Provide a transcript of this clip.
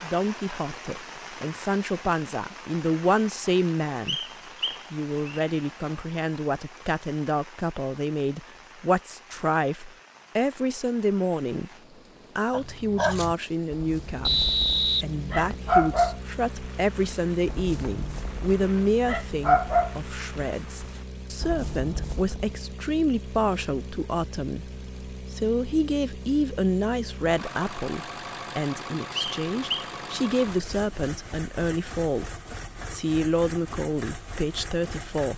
Don Quixote and Sancho Panza in the one same man, you will readily comprehend what a cat and dog couple they made, what strife. Every Sunday morning out he would march in a new cap, and back he would strut every Sunday evening with a mere thing of shreds. Serpent was extremely partial to autumn, so he gave Eve a nice red apple, and in exchange she gave the serpent an early fall. See Lord Macaulay, page 34.